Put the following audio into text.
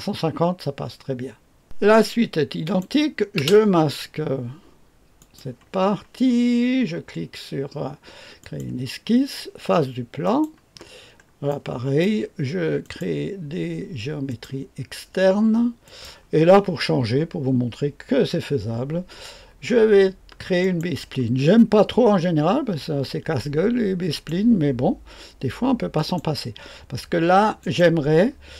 150, ça passe très bien. La suite est identique, je masque cette partie, je clique sur créer une esquisse, face du plan. Voilà, pareil, je crée des géométries externes. Et là, pour changer, pour vous montrer que c'est faisable, je vais créer une B-spline. J'aime pas trop en général, parce que c'est casse-gueule les B-splines, mais bon, des fois on peut pas s'en passer. Parce que là, j'aimerais